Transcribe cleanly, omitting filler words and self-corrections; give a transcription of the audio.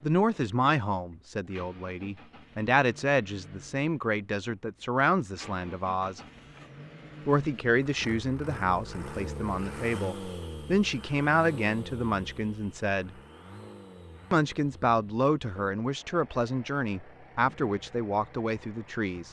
"The North is my home," said the old lady, "and at its edge is the same great desert that surrounds this land of Oz." Dorothy carried the shoes into the house and placed them on the table. Then she came out again to the Munchkins and said. The Munchkins bowed low to her and wished her a pleasant journey, after which they walked away through the trees.